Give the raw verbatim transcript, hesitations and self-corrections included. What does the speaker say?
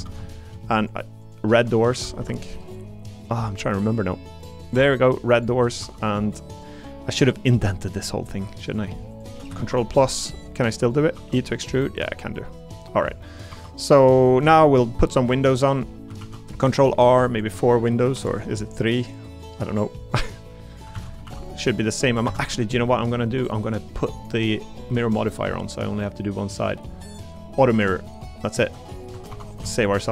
And uh, red doors, I think. Oh, I'm trying to remember now. There we go, red doors. And I should have indented this whole thing, shouldn't I? Control plus. Can I still do it? E to extrude? Yeah, I can do. All right. So now we'll put some windows on. Control R, maybe four windows, or is it three? I don't know. Should be the same. I'm actually, do you know what I'm gonna do? I'm gonna put the mirror modifier on, so I only have to do one side. Auto mirror. That's it. Save ourselves